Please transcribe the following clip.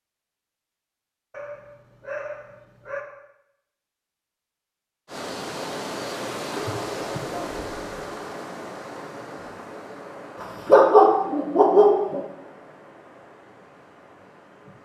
(no speech)